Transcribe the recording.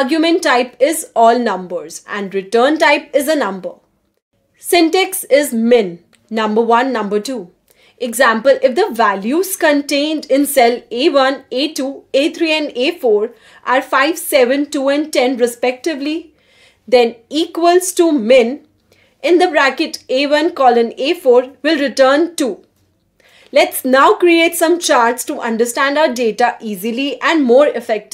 Argument type is all numbers and return type is a number. Syntax is min, number 1, number 2. Example, if the values contained in cell A1, A2, A3 and A4 are 5, 7, 2 and 10 respectively, then equals to min in the bracket A1 colon A4 will return 2. Let's now create some charts to understand our data easily and more effectively.